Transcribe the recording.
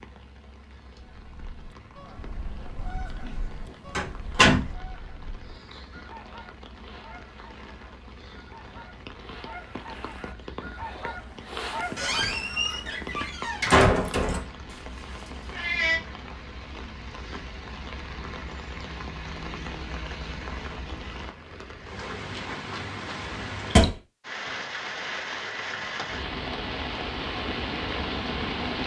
(no speech)